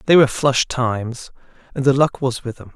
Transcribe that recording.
They were flush times, and the luck was with them.